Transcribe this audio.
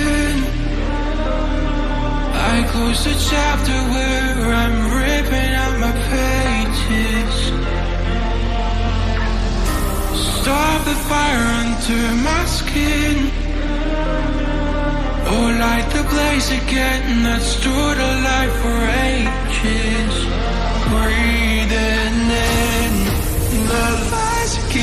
I close the chapter where I'm ripping out my pages. Stop the fire under my skin, or light the blaze again that stood alive for ages. Breathing in the lies again.